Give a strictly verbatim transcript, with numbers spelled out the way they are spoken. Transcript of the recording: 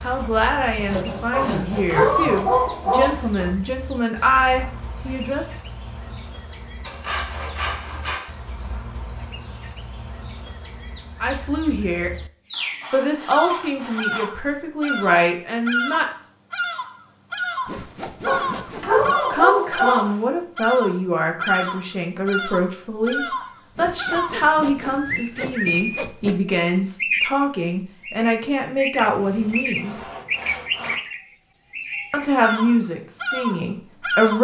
How glad I am to find you here, too. Gentlemen, gentlemen, I Deirdre? I flew here, for this all seemed to me you're perfectly right, and not... Come, come, what a fellow you are, cried Grushenka reproachfully. That's just how he comes to see me. He begins talking, and I can't make out what he means. I want to have music, singing, a